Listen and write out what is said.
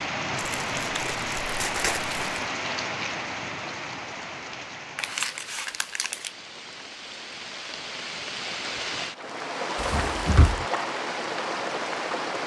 (no speech)